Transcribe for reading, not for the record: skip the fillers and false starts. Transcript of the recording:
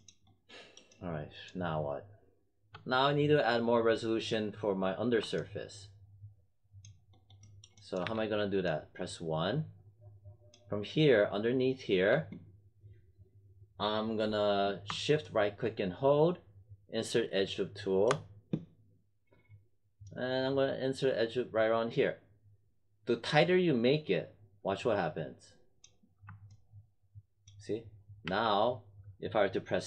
Alright, now what? Now I need to add more resolution for my undersurface. So how am I gonna do that? Press 1. From here, underneath here, I'm gonna shift right click and hold, insert edge loop tool, and I'm gonna insert edge loop right around here. The tighter you make it, watch what happens. See? Now, if I were to press